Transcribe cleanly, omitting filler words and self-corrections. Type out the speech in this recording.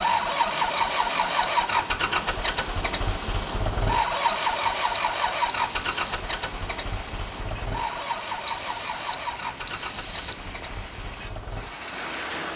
(no speech)